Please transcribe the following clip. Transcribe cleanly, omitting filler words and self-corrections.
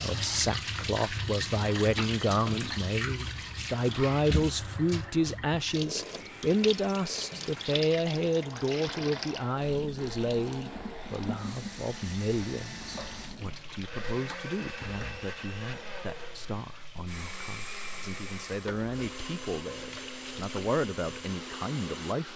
Of sackcloth was thy wedding garment made, thy bridal's fruit is ashes. In the dust the fair-haired daughter of the isles is laid, the love of millions. What do you propose to do now that you have that star on your collar? Doesn't even say there are any people there. Not a word about any kind of life